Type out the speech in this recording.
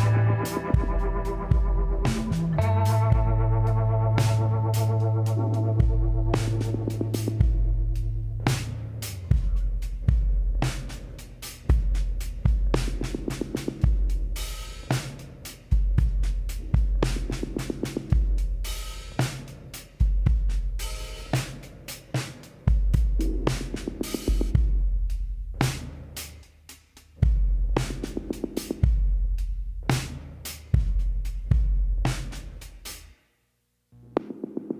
(no speech)